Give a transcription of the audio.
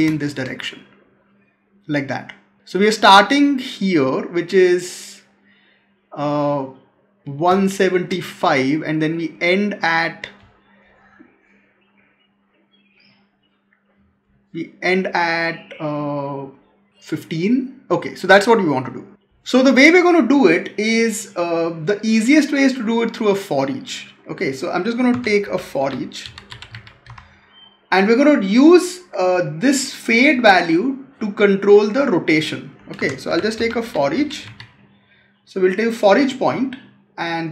in this direction, like that. So we are starting here, which is 175, and then we end at 15. Okay, so that's what we want to do. So the way we're going to do it is the easiest way is to do it through a for each. Okay, so I'm just going to take a for each, and we're going to use this fade value to control the rotation. Okay, so I'll just take a for each. So we'll take a for each point, and